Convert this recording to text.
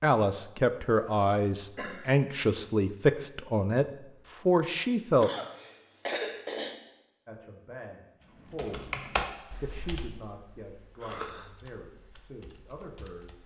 Alice kept her eyes anxiously fixed on it, for she felt catch a bad cold if she did not get going very soon. Other birds